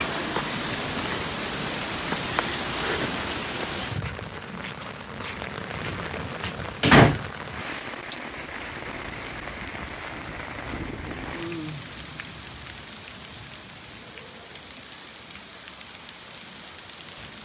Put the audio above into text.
(no speech)